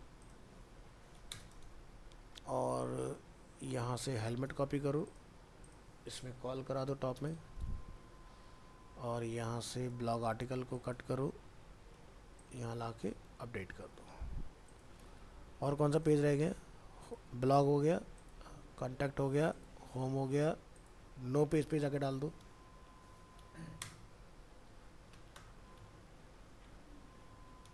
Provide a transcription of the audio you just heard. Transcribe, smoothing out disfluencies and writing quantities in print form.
और यहाँ से हेलमेट कॉपी करो, इसमें कॉल करा दो टॉप में, और यहाँ से ब्लॉग आर्टिकल को कट करो, यहाँ लाके अपडेट कर दो। और कौन सा पेज रह गया? ब्लॉग हो गया, कॉन्टैक्ट हो गया, होम हो गया, नो पेज पे जाके डाल दो।